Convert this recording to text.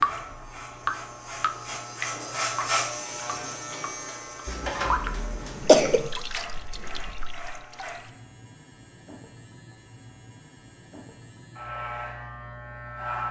(no speech)